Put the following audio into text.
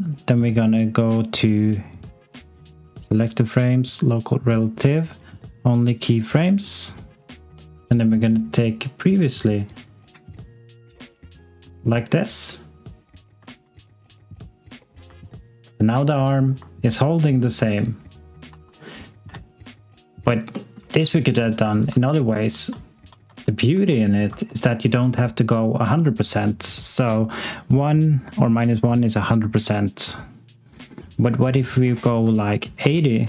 Then we're gonna go to selected frames, local relative, only keyframes. And then we're gonna take previously like this. And now the arm is holding the same. But this we could have done in other ways. The beauty in it is that you don't have to go 100%. So 1 or -1 is 100%. But what if we go like 80